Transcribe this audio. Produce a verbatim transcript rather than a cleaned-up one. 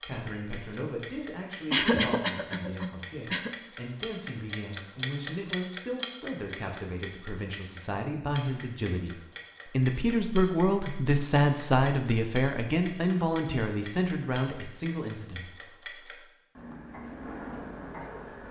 Catherine Petronova did actually take lessons from Leon Gautier, and dancing began, in which Nicholas still further captivated provincial society by his agility. In the Petersburg world, this sad side of the affair again involuntarily centered round a single incident.